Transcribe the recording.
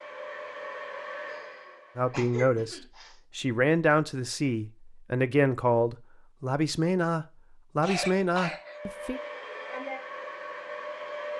Without being noticed, she ran down to the sea and again called, Labismena, Labismena.